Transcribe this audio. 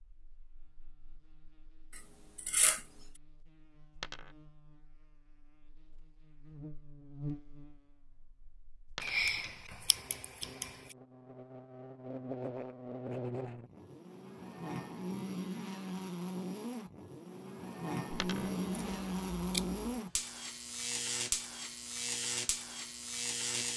(no speech)